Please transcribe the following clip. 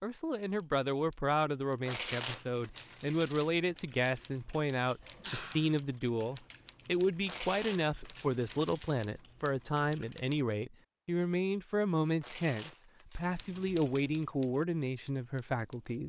Ursula and her brother were proud of the romantic episode and would relate it to guests and point out the scene of the duel. It would be quite enough for this little planet, for a time at any rate. She remained for a moment tense, passively awaiting coordination of her faculties.